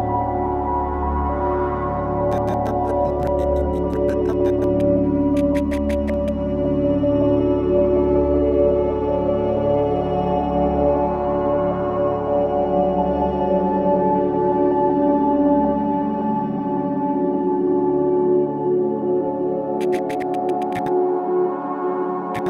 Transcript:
(no speech)